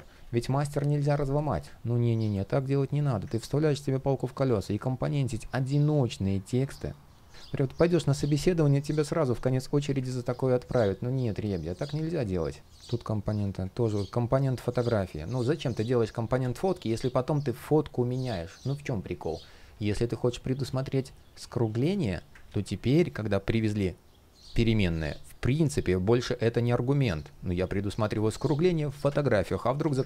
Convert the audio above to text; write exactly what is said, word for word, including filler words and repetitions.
Ведь мастер нельзя разломать. Ну не-не-не, так делать не надо. Ты вставляешь себе палку в колеса и компонентить одиночные тексты. Прям ты пойдешь на собеседование, тебя сразу в конец очереди за такое отправят. Ну нет, ребят, так нельзя делать. Тут компоненты, тоже компонент фотографии. Ну зачем ты делаешь компонент фотки, если потом ты фотку меняешь? Ну в чем прикол? Если ты хочешь предусмотреть скругление, то теперь, когда привезли переменные, в принципе, больше это не аргумент. Но я предусматриваю скругление в фотографиях, а вдруг за